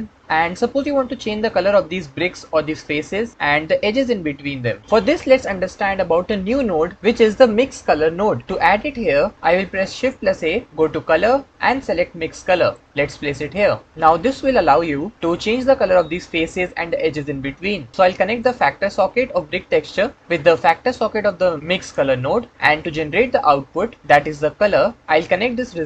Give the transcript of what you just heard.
And suppose you want to change the color of these bricks or these faces and the edges in between them. For this, let's understand about a new node, which is the mix color node. To add it here, I will press Shift+A, go to color and select mix color. Let's place it here. Now this will allow you to change the color of these faces and the edges in between. So I'll connect the factor socket of brick texture with the factor socket of the mix color node, and to generate the output, that is the color, I'll connect this